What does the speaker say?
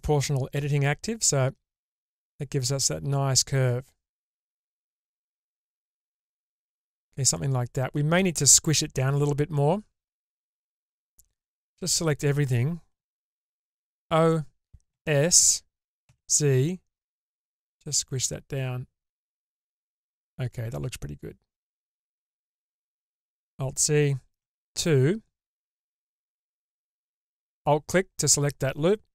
proportional editing active, so that gives us that nice curve. Okay, something like that. We may need to squish it down a little bit more. Just select everything. O, S, Z. Just squish that down. Okay, that looks pretty good. Alt-C, 2. Alt-click to select that loop.